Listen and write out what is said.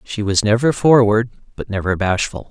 She was never forward, but never bashful.